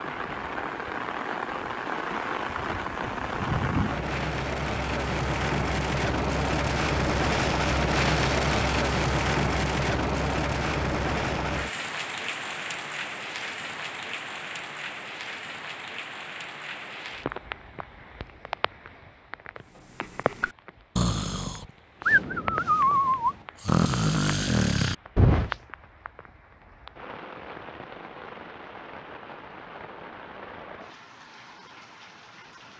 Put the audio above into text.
(no speech)